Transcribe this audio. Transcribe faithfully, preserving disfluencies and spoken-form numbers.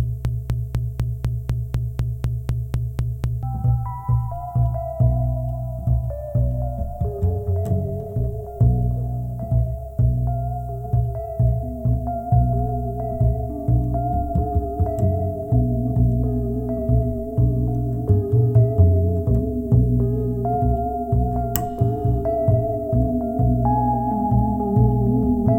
(no speech)